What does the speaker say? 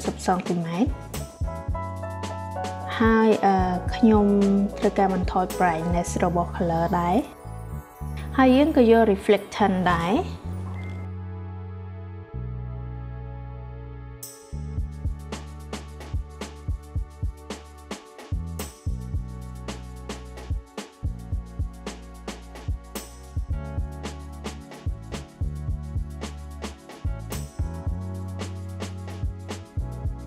cm ហើយខ្ញុំត្រូវការបន្ថយ brightness របស់ color ដែរហើយយើងក៏យក reflectant ដែរ